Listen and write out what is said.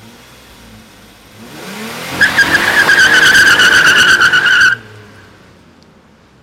(no speech)